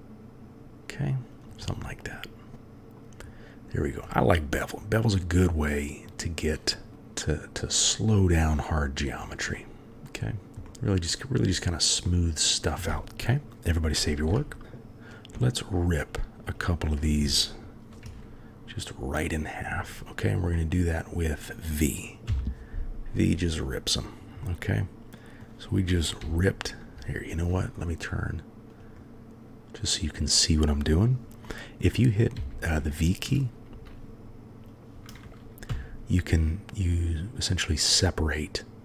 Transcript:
Okay, something like that. There we go. I like bevel. Bevel's a good way to get to slow down hard geometry. Okay, really just kind of smooth stuff out. Okay, everybody save your work. Let's rip a couple of these just right in half. Okay, and we're going to do that with V. V just rips them. Okay, so we just ripped. Here, you know what? Let me turn just so you can see what I'm doing. If you hit the V key, you essentially separate